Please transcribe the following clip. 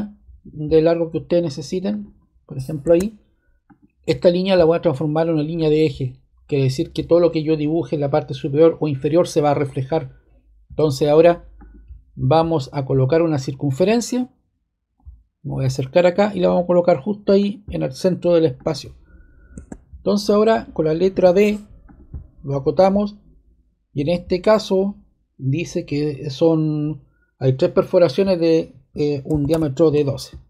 de largo que ustedes necesiten, por ejemplo ahí, esta línea la voy a transformar en una línea de eje. Quiere decir que todo lo que yo dibuje en la parte superior o inferior se va a reflejar. Entonces ahora vamos a colocar una circunferencia. Me voy a acercar acá y la vamos a colocar justo ahí en el centro del espacio. Entonces ahora con la letra D lo acotamos. Y en este caso dice que hay 3 perforaciones de un diámetro de 12.